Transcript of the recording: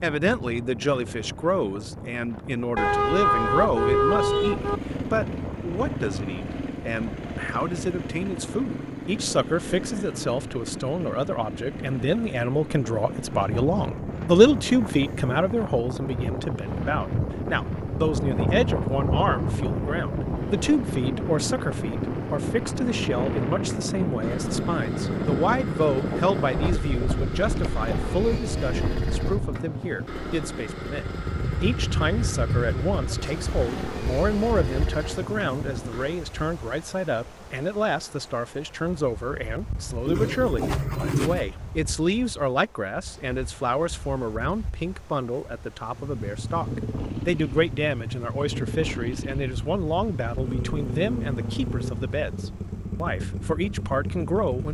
Evidently, the jellyfish grows, and in order to live and grow, it must eat. But what does it eat, and how does it obtain its food? Each sucker fixes itself to a stone or other object, and then the animal can draw its body along. The little tube feet come out of their holes and begin to bend about. Now, those near the edge of one arm feel the ground. The tube feet, or sucker feet, are fixed to the shell in much the same way as the spines. The wide vogue held by these views would justify a fuller discussion of this proof of them here, did space permit. Each tiny sucker at once takes hold, more and more of them touch the ground as the ray is turned right side up, and at last the starfish turns over and, slowly but surely, flies away. Its leaves are like grass, and its flowers form a round pink bundle at the top of a bare stalk. They do great damage in our oyster fisheries, and it is one long battle between them and the keepers of the beds. Life, for each part can grow when